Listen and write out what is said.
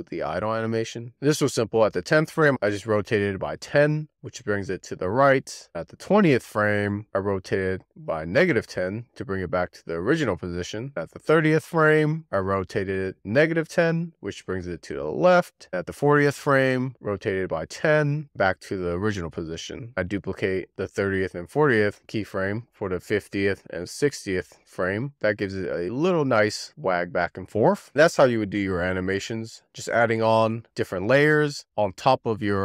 the idle animation. This was simple. At the 10th frame, I just rotated it by 10, which brings it to the right. At the 20th frame, I rotated by -10 to bring it back to the original position. At the 30th frame, I rotated it -10, which brings it to the left. At the 40th frame, rotated by 10 back to the original position. I duplicate the 30th and 40th keyframe for the 50th and 60th frame. That gives it a little nice wag back and forth. That's how you would do your animations, just adding on different layers on top of your